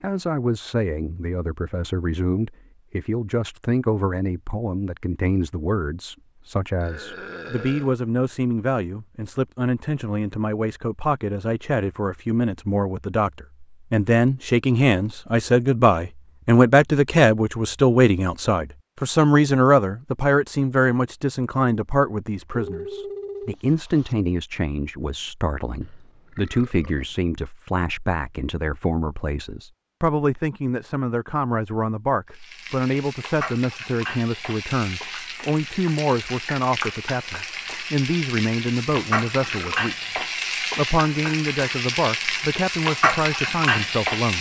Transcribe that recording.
"As I was saying," the other professor resumed, "if you'll just think over any poem that contains the words, such as..." The bead was of no seeming value, and slipped unintentionally into my waistcoat pocket as I chatted for a few minutes more with the doctor, and then, shaking hands, I said good bye, and went back to the cab which was still waiting outside. For some reason or other, the pirate seemed very much disinclined to part with these prisoners. The instantaneous change was startling. The two figures seemed to flash back into their former places. Probably thinking that some of their comrades were on the bark, but unable to set the necessary canvas to return. Only 2 Moors were sent off with the captain, and these remained in the boat when the vessel was reached. Upon gaining the deck of the bark, the captain was surprised to find himself alone.